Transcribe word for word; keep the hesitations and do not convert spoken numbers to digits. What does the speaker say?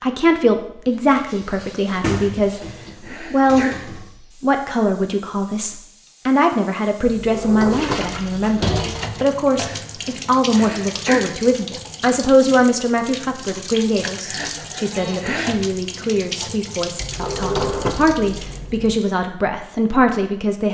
I can't feel exactly perfectly happy because, well, what color would you call this? And I've never had a pretty dress in my life that I can remember. But of course, it's all the more to look forward to, isn't it? I suppose you are Mister Matthew Cuthbert of Green Gables, she said in a peculiarly clear, sweet voice about talk. Partly because she was out of breath, and partly because they